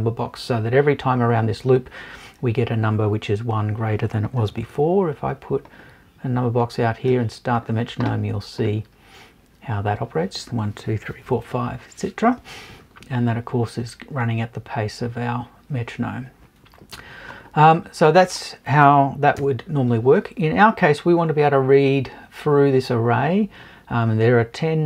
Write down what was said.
number box, so that every time around this loop we get a number which is 1 greater than it was before. If I put a number box out here and start the metronome, you'll see how that operates, 1, 2, 3, 4, 5, etc. And that of course is running at the pace of our metronome. So that's how that would normally work. In our case, we want to be able to read through this array. There are 10